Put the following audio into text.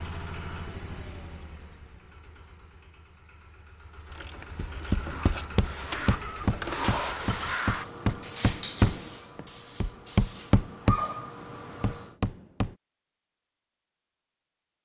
(no speech)